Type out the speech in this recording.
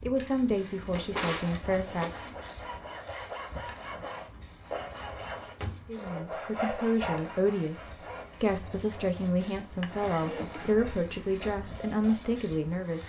It was some days before she started in Fairfax. Her composure was odious. Guest was a strikingly handsome fellow, irreproachably dressed and unmistakably nervous.